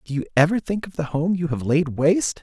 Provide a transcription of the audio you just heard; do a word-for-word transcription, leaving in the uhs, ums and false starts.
Do you ever think of the home you have laid waste?